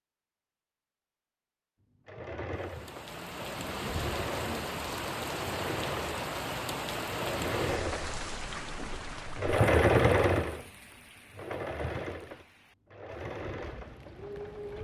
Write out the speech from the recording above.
(no speech)